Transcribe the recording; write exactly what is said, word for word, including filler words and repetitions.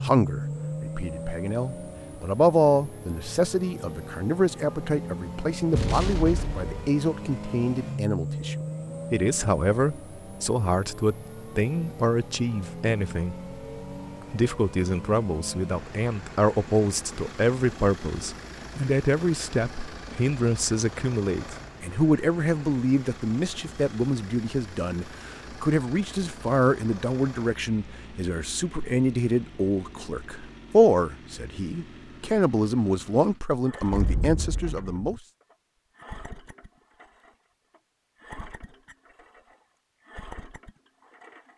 Hunger, repeated Paganel, but above all, the necessity of the carnivorous appetite of replacing the bodily waste by the azote contained in animal tissue. It is, however, so hard to attain or achieve anything. Difficulties and troubles without end are opposed to every purpose, and at every step, hindrances accumulate. And who would ever have believed that the mischief that woman's beauty has done could have reached as far in the downward direction as our superannuated old clerk? For, said he, cannibalism was long prevalent among the ancestors of the most...